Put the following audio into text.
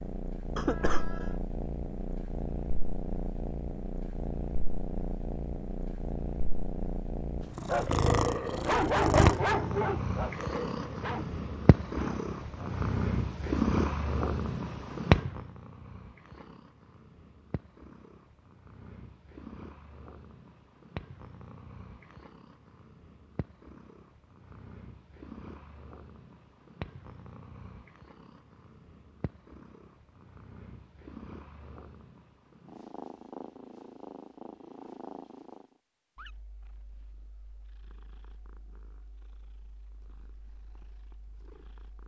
(no speech)